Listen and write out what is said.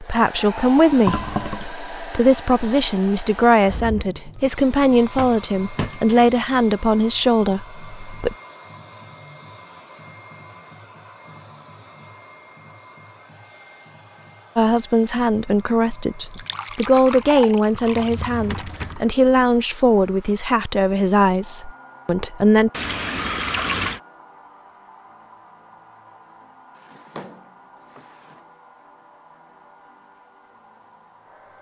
Perhaps you'll come with me." To this proposition Mr. Gray assented. His companion followed him, and laid a hand upon his shoulder. Her husband's hand and caressed it. The gold again went under his hand, and he lounged forward with his hat over his eyes. And then